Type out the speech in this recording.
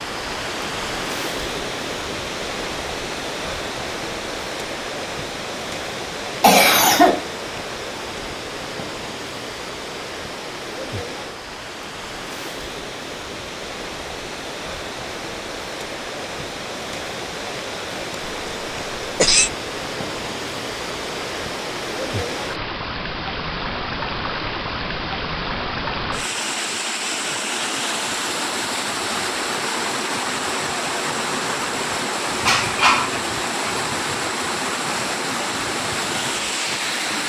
(no speech)